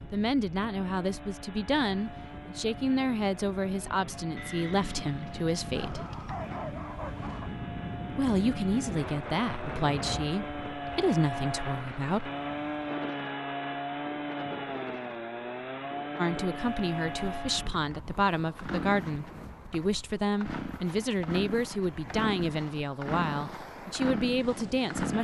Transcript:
The men did not know how this was to be done, and shaking their heads over his obstinacy left him to his fate. "Well, you can easily get that," replied she. "It is nothing to worry about." To accompany her to a fish pond at the bottom of the garden. She wished for them, and visited neighbors who would be dying of envy all the while, and she would be able to dance as much